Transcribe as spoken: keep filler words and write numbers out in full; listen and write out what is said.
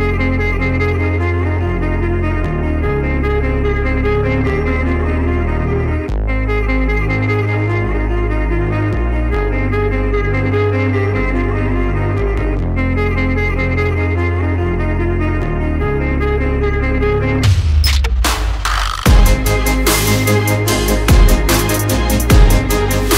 (no speech)